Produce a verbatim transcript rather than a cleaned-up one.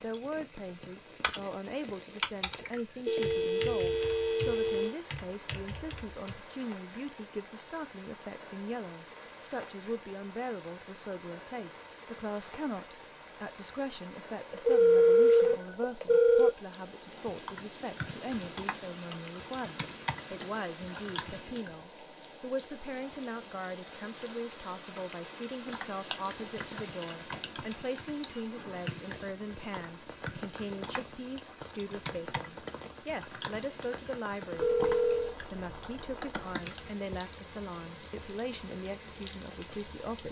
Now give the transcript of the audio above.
Their word painters are unable to descend to anything cheaper than gold, so that in this case the insistence on pecuniary beauty gives a startling effect in yellow, such as would be unbearable to a soberer taste. The class cannot at discretion effect a sudden revolution or reversal of the popular habits of thought with respect to any of these ceremonial requirements. It was, indeed, Peppino, who was preparing to mount guard as comfortably as possible by seating himself opposite to the door and placing between his legs an earthen pan containing chickpeas stewed with bacon. "Yes, let us go to the library, please." The Marquis took his arm, and they left the salon. Stipulation in the execution of the priestly office